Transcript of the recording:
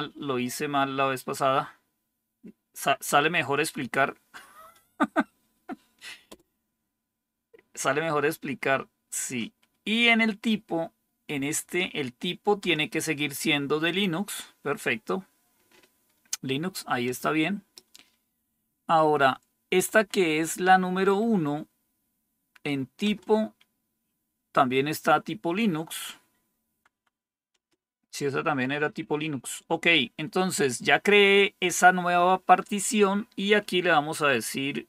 lo hice mal la vez pasada. Sale mejor explicar. Sale mejor explicar, sí. Y en el tipo, el tipo tiene que seguir siendo de Linux. Perfecto. Linux, ahí está bien. Ahora, esta que es la número 1, en tipo, también está tipo Linux. Sí, esa también era tipo Linux. Ok, entonces ya creé esa nueva partición y aquí le vamos a decir